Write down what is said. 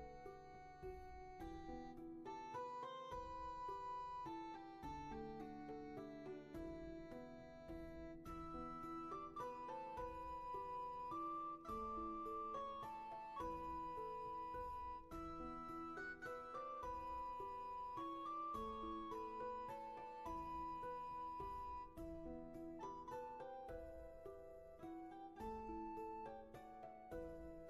(no speech)